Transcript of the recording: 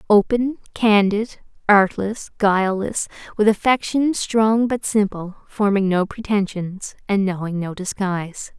Open, candid, artless, guileless, with affection strong but simple, forming no pretensions and knowing no disguise.